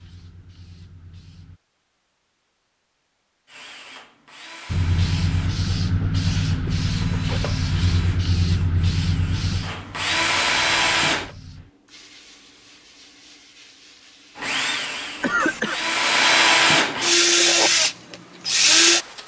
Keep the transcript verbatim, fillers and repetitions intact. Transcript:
(no speech)